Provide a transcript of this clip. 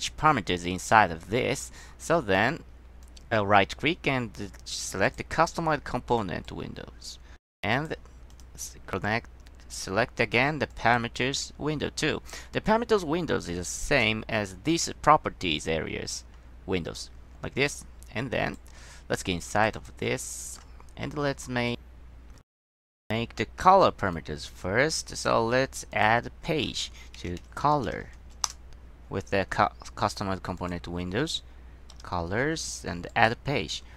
parameters inside of this. So then I'll right click and select the Customize Component windows, and select again the Parameters window too. The Parameters windows is the same as these Properties areas windows, like this. And then let's get inside of this, and let's make the color parameters first. So let's add page to color with the Customize Component windows, colors, and add page.